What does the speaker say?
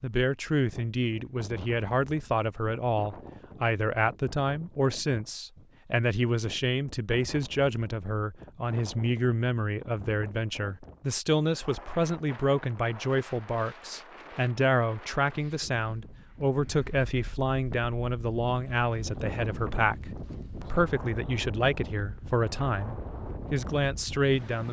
The bare truth, indeed, was that he had hardly thought of her at all, either at the time or since, and that he was ashamed to base his judgment of her on his meager memory of their adventure. The stillness was presently broken by joyful barks, and Darrow, tracking the sound, overtook Effie flying down one of the long alleys at the head of her pack. "Perfectly that you should like it here for a time." His glance strayed down the